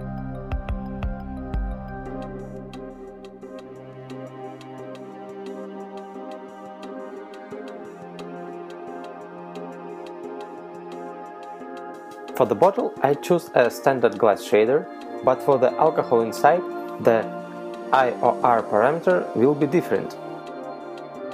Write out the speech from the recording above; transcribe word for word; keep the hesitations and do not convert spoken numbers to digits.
For the bottle I choose a standard glass shader, but for the alcohol inside the I O R parameter will be different.